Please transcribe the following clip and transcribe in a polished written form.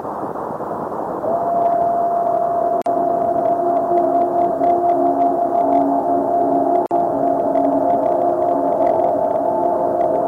(no speech)